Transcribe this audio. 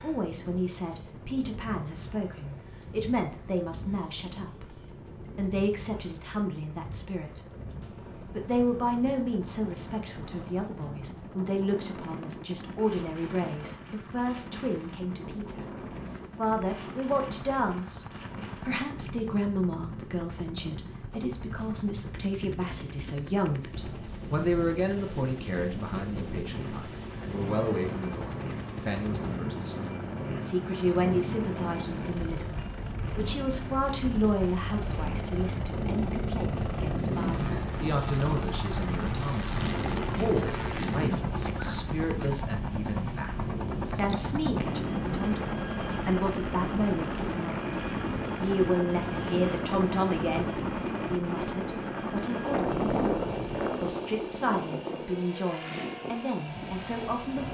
Always when he said, "Peter Pan has spoken," it meant that they must now shut up, and they accepted it humbly in that spirit. But they were by no means so respectful to the other boys, whom they looked upon as just ordinary braves. The first twin came to Peter. "Father, we want to dance." "Perhaps, dear Grandmamma," the girl ventured, "it is because Miss Octavia Bassett is so young that—" When they were again in the pony carriage behind the impatient Puck, and were well away from the door, Fanny was the first to speak. Secretly, Wendy sympathized with them a little, but she was far too loyal a housewife to listen to any complaints against father. He ought to know that she is a mere automaton, cold, lifeless, spiritless, and even fat. Now Smee had heard the tom-tom, and was at that moment sitting on it. "He will never hear the tom-tom again," he muttered, but in all he paused, for strict silence had been enjoined, and then, as so often before,